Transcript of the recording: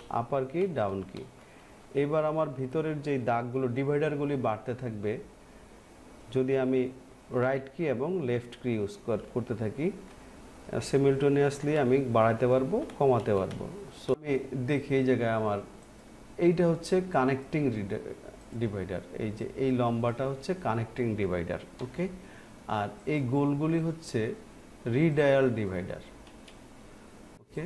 আপার কি ডাউন কি। এবার আমার ভিতরের যে দাগগুলো ডিভাইডারগুলি বাড়তে থাকবে যদি আমি রাইট কি এবং লেফট কি ইউজ করতে থাকি, সিমিলটেনিয়াসলি আমি বাড়াতে পারবো কমাতে পারবো। সো আমি দেখি এই জায়গায় আমার এইটা হচ্ছে কানেক্টিং ডিভাইডার, এই যে এই লম্বাটা হচ্ছে কানেক্টিং ডিভাইডার, ওকে। আর এই গোলগুলি হচ্ছে রিডায়াল ডিভাইডার, ওকে।